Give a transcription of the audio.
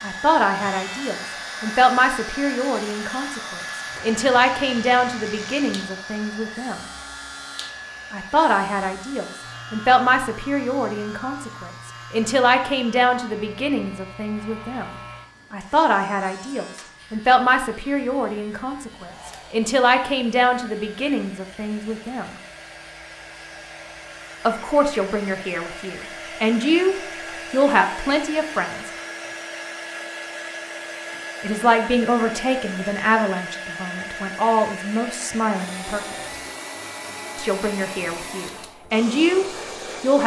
I thought I had ideals and felt my superiority in consequence, until I came down to the beginnings of things with them. I thought I had ideals and felt my superiority in consequence, until I came down to the beginnings of things with them. I thought I had ideals and felt my superiority in consequence, until I came down to the beginnings of things with them. Of course you'll bring her here with you, and you'll have plenty of friends. It is like being overtaken with an avalanche at the moment when all is most smiling and perfect. She'll bring her here with you, and you'll